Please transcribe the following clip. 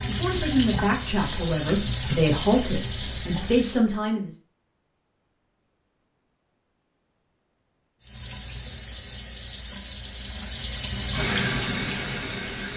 Before taking the back track, however, they halted and stayed some time in this.